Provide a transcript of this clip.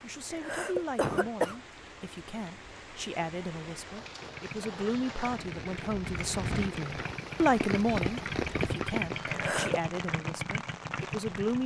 You shall say whatever you like in the morning, if you can, she added in a whisper. It was a gloomy party that went home to the soft evening. Like in the morning, if you can, she added in a whisper. It was a gloomy